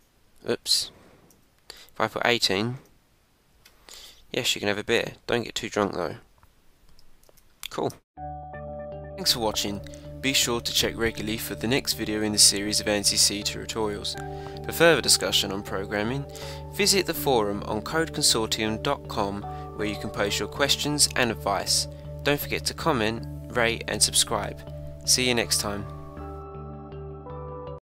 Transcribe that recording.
Oops. If I put 18, yes, you can have a beer. Don't get too drunk though. Cool. Thanks for watching. Be sure to check regularly for the next video in the series of ANSI C tutorials. For further discussion on programming, visit the forum on codeconsortium.com where you can post your questions and advice. Don't forget to comment, rate and subscribe. See you next time.